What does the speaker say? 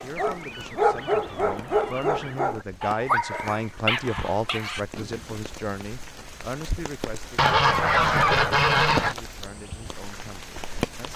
Here from the bishop's central throne, furnishing him with a guide and supplying plenty of all things requisite for his journey, earnestly requested that he returned into his own country. Hence